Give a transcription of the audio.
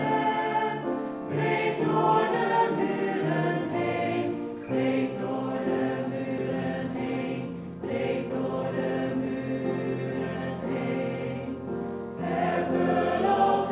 (no speech)